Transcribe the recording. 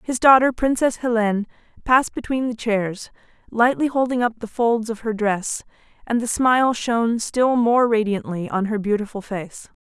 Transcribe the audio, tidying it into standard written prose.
His daughter, Princess Helene, passed between the chairs, lightly holding up the folds of her dress, and the smile shone still more radiantly on her beautiful face.